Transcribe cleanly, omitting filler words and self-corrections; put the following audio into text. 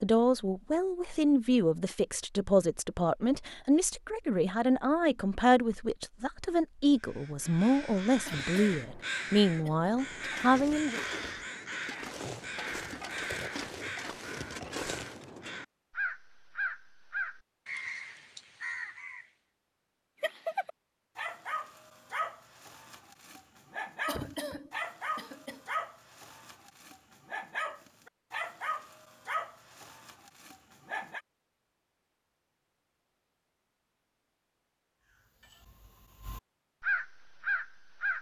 The doors were well within view of the fixed deposits department, and Mr. Gregory had an eye compared with which that of an eagle was more or less bleared. Meanwhile, having